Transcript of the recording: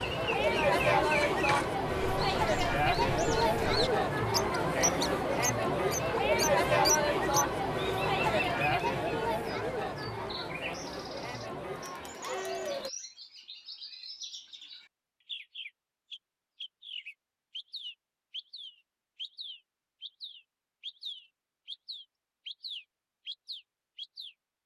(no speech)